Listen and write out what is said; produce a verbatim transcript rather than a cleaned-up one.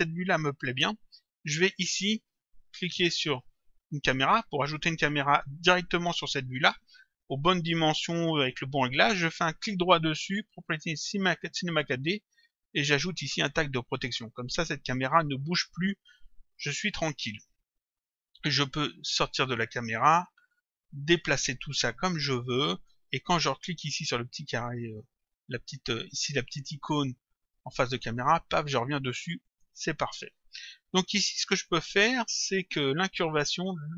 cette vue-là me plaît bien. Je vais ici cliquer sur une caméra pour ajouter une caméra directement sur cette vue-là, aux bonnes dimensions avec le bon réglage. Je fais un clic droit dessus, propriété Cinema quatre D, et j'ajoute ici un tag de protection. Comme ça, cette caméra ne bouge plus, je suis tranquille. Je peux sortir de la caméra, déplacer tout ça comme je veux, et quand je reclique ici sur le petit carré, euh, la petite, euh, ici la petite icône en face de caméra, paf, je reviens dessus, c'est parfait. Donc ici, ce que je peux faire, c'est que l'incurvation,